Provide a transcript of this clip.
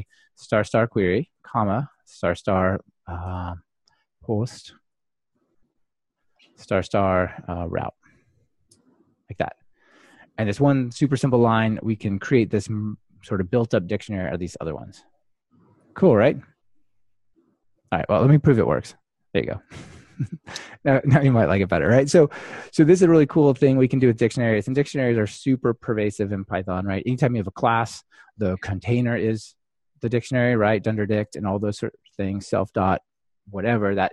* query, comma, * post, * route, like that. And this one super simple line, we can create this sort of built-up dictionary out of these other ones. Cool, right? All right, well, let me prove it works. There you go. now you might like it better, right? So this is a really cool thing we can do with dictionaries, and dictionaries are super pervasive in Python, right? Anytime you have a class, the container is the dictionary, right? Dunderdict and all those sort of things, self dot, whatever, that